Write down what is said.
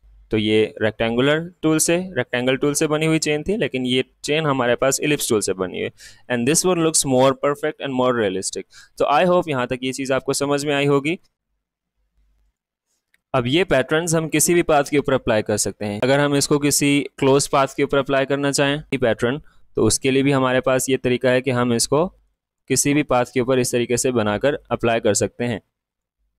तो ये rectangular tool से बनी हुई चेन थी, लेकिन ये चेन हमारे पास इलिप्स टूल से बनी है। And this one looks more perfect and more realistic. तो आई होप यहाँ तक ये चीज़ आपको समझ में आई होगी। अब ये पैटर्न्स हम किसी भी पाथ के ऊपर अप्लाई कर सकते हैं। अगर हम इसको किसी क्लोज पाथ के ऊपर अप्लाई करना चाहें ये पैटर्न, तो उसके लिए भी हमारे पास ये तरीका है कि हम इसको किसी भी पाथ के ऊपर इस तरीके से बनाकर अप्लाई कर सकते हैं।